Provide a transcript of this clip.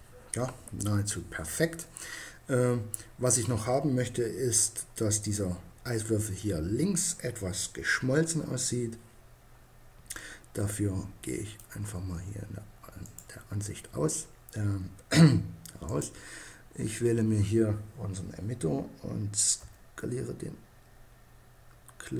Ja, nahezu perfekt. Was ich noch haben möchte, ist, dass dieser Eiswürfel hier links etwas geschmolzen aussieht. Dafür gehe ich einfach mal hier in der Ansicht raus. Ich wähle mir hier unseren Emitter und skaliere den Clip